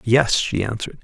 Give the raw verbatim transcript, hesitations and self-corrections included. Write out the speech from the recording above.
"Yes," she answered.